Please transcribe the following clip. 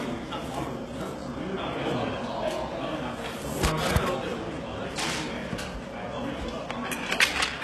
(no speech)